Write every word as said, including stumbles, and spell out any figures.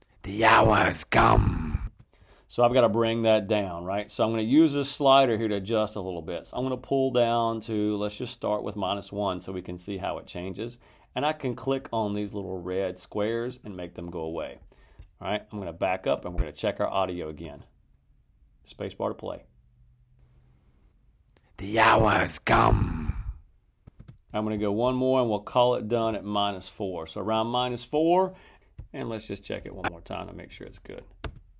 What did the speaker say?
The hour has come. So I've got to bring that down, right? So I'm going to use this slider here to adjust a little bit. So I'm going to pull down to, let's just start with minus one so we can see how it changes. And I can click on these little red squares and make them go away. All right, I'm going to back up and we're going to check our audio again. Spacebar to play. The hour has come. I'm going to go one more and we'll call it done at minus four. So around minus four, and let's just check it one more time to make sure it's good.